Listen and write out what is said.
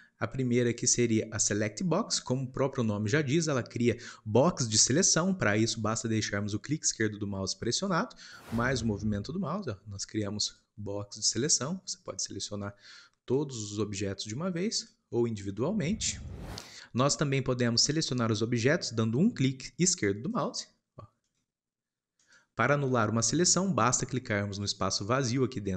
A primeira que seria a Select Box, como o próprio nome já diz, ela cria box de seleção. Para isso basta deixarmos o clique esquerdo do mouse pressionado, mais o movimento do mouse, nós criamos box de seleção. Você pode selecionar todos os objetos de uma vez ou individualmente. Nós também podemos selecionar os objetos dando um clique esquerdo do mouse. Para anular uma seleção, basta clicarmos no espaço vazio aqui dentro